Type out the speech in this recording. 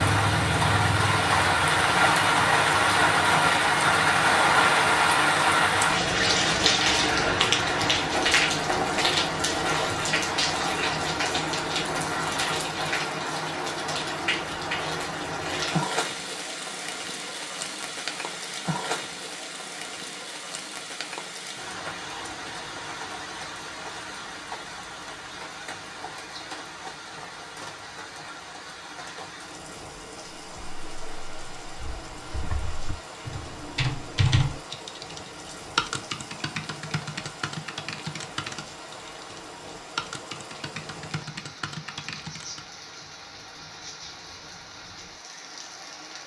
(no speech)